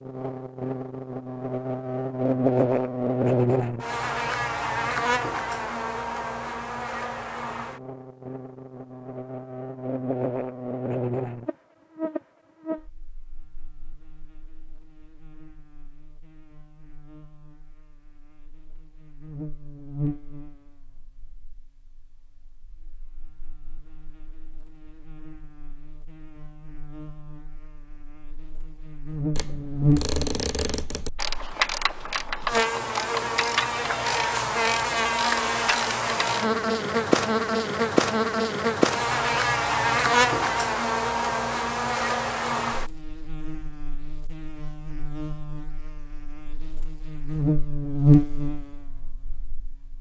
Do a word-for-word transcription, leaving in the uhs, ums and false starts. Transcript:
(no speech)